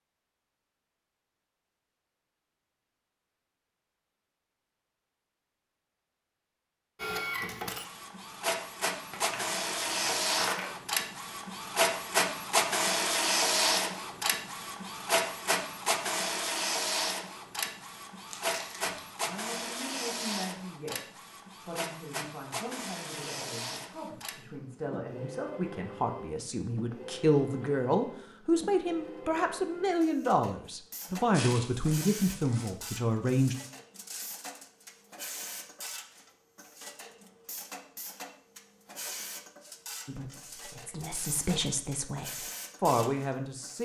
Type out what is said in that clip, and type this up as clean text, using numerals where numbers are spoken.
Stella and himself, we can hardly assume he would kill the girl, who's made him perhaps $1 million. The fire doors between the different film vaults, which are arranged... It's less suspicious this way. Far, we haven't a